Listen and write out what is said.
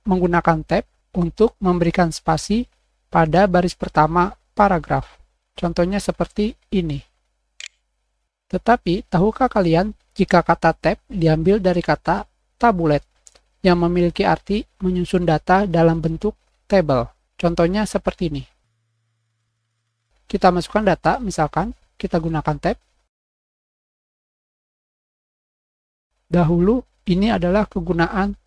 menggunakan tab untuk memberikan spasi pada baris pertama paragraf. Contohnya seperti ini. Tetapi, tahukah kalian jika kata tab diambil dari kata tabulet yang memiliki arti menyusun data dalam bentuk tabel? Contohnya seperti ini. Kita masukkan data, misalkan kita gunakan tab. Dahulu, ini adalah kegunaan